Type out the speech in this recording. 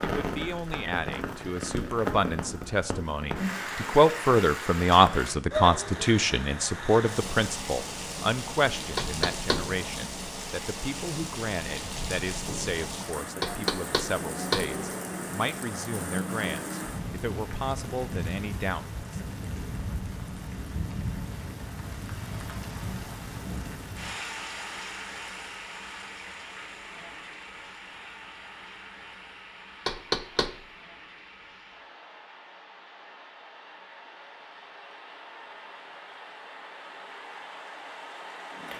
With thee only adding to a superabundance of testimony, to quote further from the authors of the Constitution in support of the principle, unquestioned in that generation, that the people who granted, that is to say, of course, the people of the several states, might resume their grants, if it were possible that any doubt